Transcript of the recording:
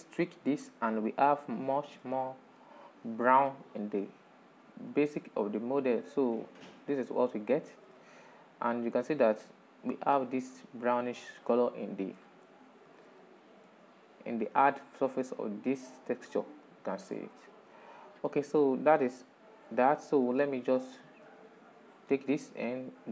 streak this, and we have much more brown in the basic of the model. So this is what we get, and you can see that we have this brownish color in the hard surface of this texture. You can see it. Okay, so that is that. So let me just take this and